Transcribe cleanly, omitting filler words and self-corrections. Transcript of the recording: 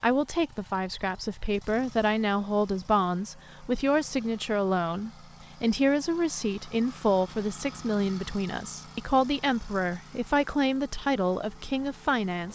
I will take the 5 scraps of paper that I now hold as bonds, with your signature alone, and here is a receipt in full for the 6 million between us. Be called the Emperor if I claim the title of King of Finance